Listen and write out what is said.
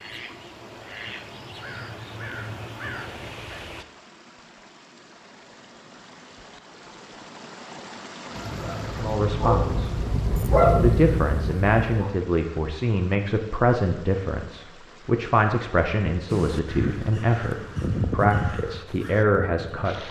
Response. The difference imaginatively foreseen makes a present difference, which finds expression in solicitude and effort. In practice, the error has cut